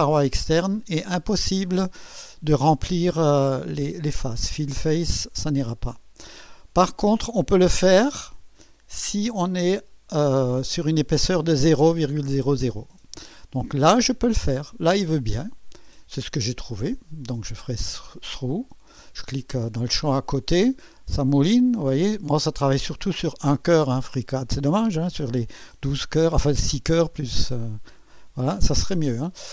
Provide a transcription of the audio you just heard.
paroi externe est impossible de remplir les faces. Fill face, ça n'ira pas. Par contre, on peut le faire si on est sur une épaisseur de 0,00. Donc là, je peux le faire. Là, il veut bien. C'est ce que j'ai trouvé. Donc je ferai through. Je clique dans le champ à côté. Ça mouline, vous voyez. Moi, ça travaille surtout sur un cœur, un FreeCAD. C'est dommage, hein, sur les 12 cœurs, enfin 6 cœurs plus... voilà, ça serait mieux. Hein.